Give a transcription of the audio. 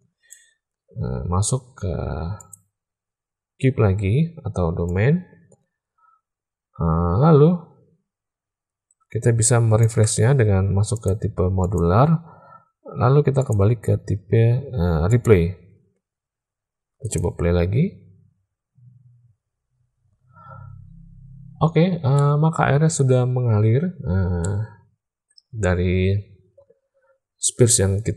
masuk ke keep lagi atau domain, lalu kita bisa merefreshnya dengan masuk ke tipe modular, lalu kita kembali ke tipe replay. Kita coba play lagi. Oke, maka airnya sudah mengalir dari spears yang kita